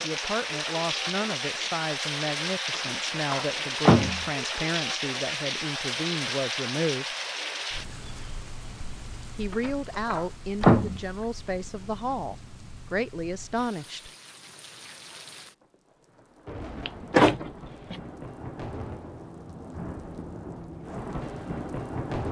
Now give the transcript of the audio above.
The apartment lost none of its size and magnificence now that the brilliant transparency that had intervened was removed. He reeled out into the general space of the hall, greatly astonished.